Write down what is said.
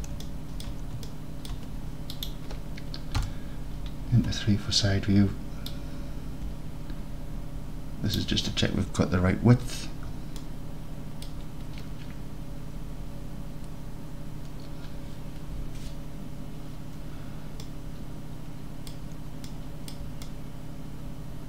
Into 3 for side view. This is just to check we've got the right width.